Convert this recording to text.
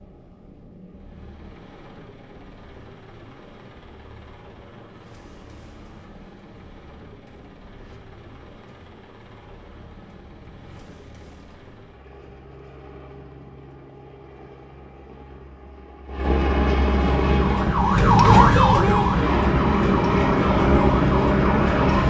(no speech)